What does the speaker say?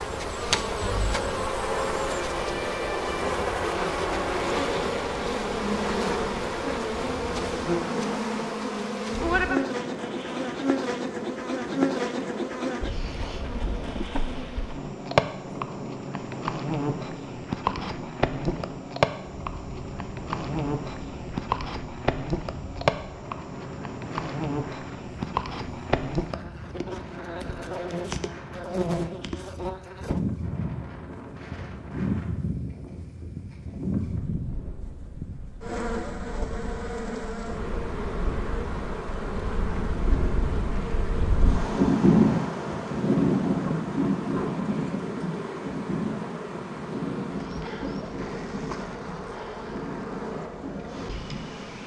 (no speech)